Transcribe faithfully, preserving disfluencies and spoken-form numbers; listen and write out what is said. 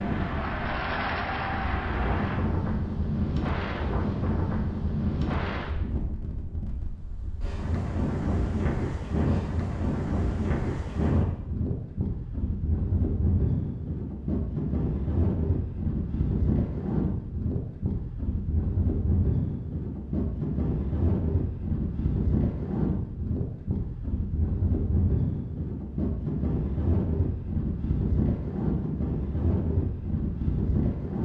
(no speech)